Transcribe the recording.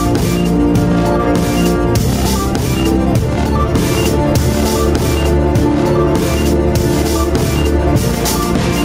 (no speech)